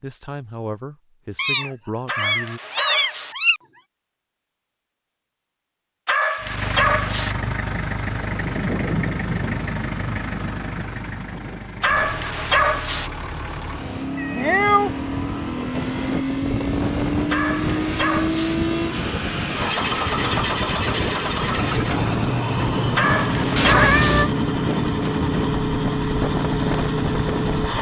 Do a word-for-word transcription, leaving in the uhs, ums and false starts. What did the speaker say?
This time, however, his signal brought immediate...